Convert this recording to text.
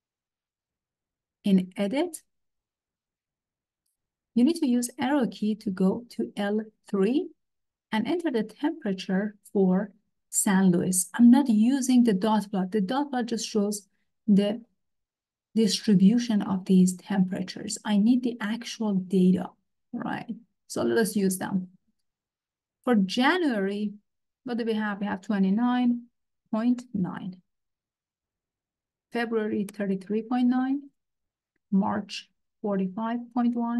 In Edit, you need to use arrow key to go to L3 and enter the temperature for San Luis. I'm not using the dot plot. The dot plot just shows the distribution of these temperatures. I need the actual data, right? So let us use them. For January, what do we have? We have 29.9. February, 33.9. March, 45.1.